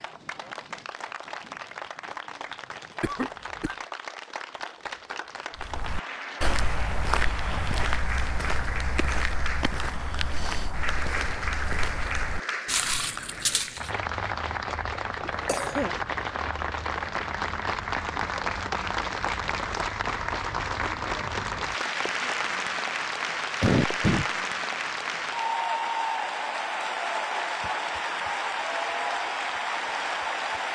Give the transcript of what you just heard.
(no speech)